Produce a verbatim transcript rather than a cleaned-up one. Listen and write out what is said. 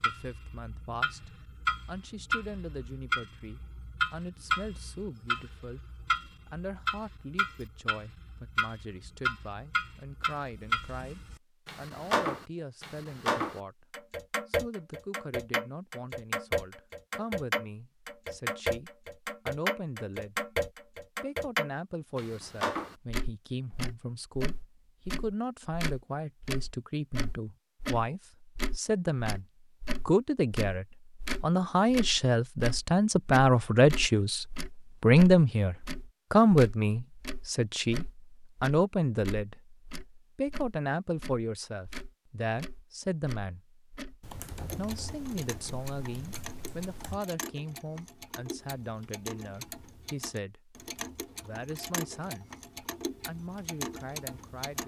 The fifth month passed, and she stood under the juniper tree, and it smelled so beautiful, and her heart leaped with joy. But Marjorie stood by and cried and cried, and all her tears fell into the pot, so that the cookery did not want any salt. "Come with me," said she, and opened the lid. "Pick out an apple for yourself." When he came home from school, he could not find a quiet place to creep into. "Wife," said the man, "go to the garret. On the highest shelf there stands a pair of red shoes. Bring them here." "Come with me," said she, and opened the lid. "Pick out an apple for yourself." "There," said the man. "Now sing me that song again." When the father came home and sat down to dinner, he said, "Where is my son?" And Marjorie cried and cried